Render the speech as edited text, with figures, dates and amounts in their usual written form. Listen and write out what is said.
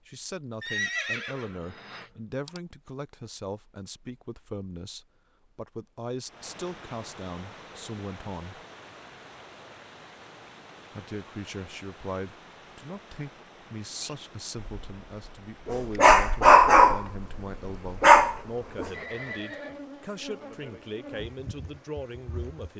She said nothing, and Elinor, endeavouring to collect herself and speak with firmness, but with eyes still cast down, soon went on. "My dear creature," she replied, "do not think me such a simpleton as to be always wanting to confine him to my elbow." Morcar had ended. Cushat Prinkly came into the drawing-room of